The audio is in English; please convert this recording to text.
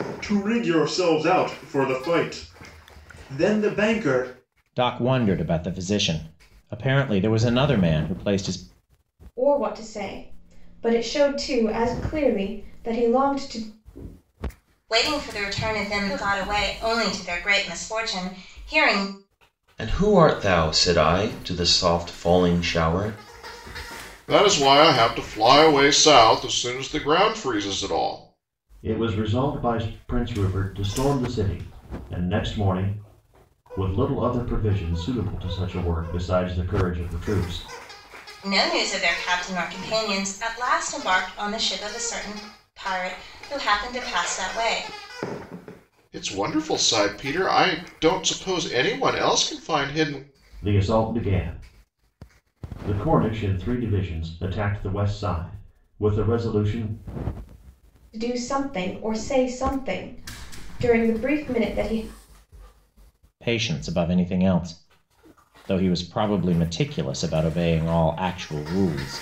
to rig yourselves out for the fight. Then the banker... Doc wondered about the physician. Apparently there was another man who placed his... Or what to say. But it showed, too, as clearly, that he longed to... Waiting for the return of them who got away, only to their great misfortune, hearing... And who art thou, said I, to the soft falling shower? That is why I have to fly away south as soon as the ground freezes at all. It was resolved by Prince Rupert to storm the city, and next morning, with little other provision suitable to such a work besides the courage of the troops. No news of their captain or companions, at last embarked on the ship of a certain pirate who happened to pass that way. It's wonderful, sighed Peter. I don't suppose anyone else can find hidden... The assault began. The Cornish, in 3 divisions, attacked the west side, with the resolution to do something or say something during the brief minute that he... Patience above anything else, though he was probably meticulous about obeying all actual rules.